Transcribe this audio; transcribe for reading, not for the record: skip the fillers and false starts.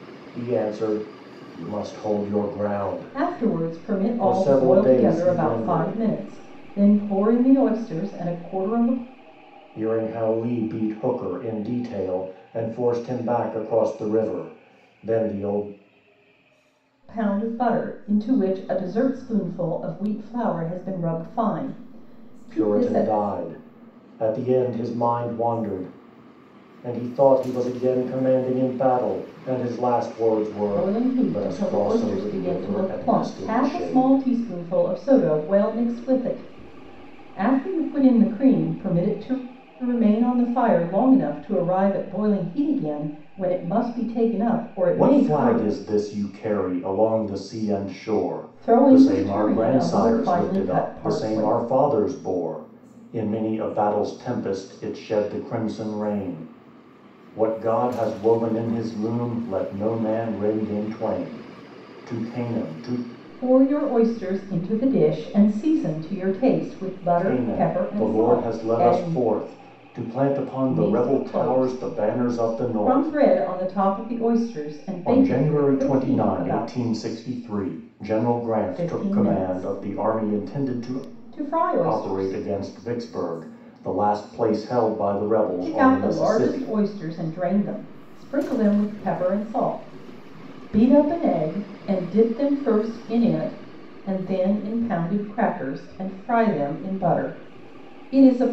He answered, "You must hold your ground." Afterwards, permit all to boil together about 5 minutes. Then pour in the oysters and a quarter of a... Hearing how Lee beat Hooker in detail and forced him back across the river, then the old pound of butter, into which a dessert spoonful of wheat flour has been rubbed fine. Puritan died. At the end his mind wandered, and he thought he was again commanding in battle, and his last words were, "Let us cross over the river and rest in the shade." Half a small teaspoonful of soda well mixed with it. After you put in the cream, permit it to remain on the fire long enough to arrive at boiling heat again, when it must be taken up, or it may... What flag is this you carry along the sea and shore? The same our grandsires lifted up, the same our fathers bore. In many a battle's tempest it shed the crimson rain. What God has woven in his loom, let no man rend in twain. To Canaan, to... Pour your oysters into the dish and season to your taste with butter, pepper, and salt. The Lord has led us forth to plant upon the rebel towers the banners of the North. Crumb bread on the top of the oysters and bake. On January 29, 1863, General Grant took command of the army intended to fry operate against Vicksburg, the last place held by the rebels on the Mississippi. Pick out the largest oysters and drain them. Sprinkle them with pepper and salt. Beat up an egg and dip them first in it and then in pounded crackers and fry them in butter. It is a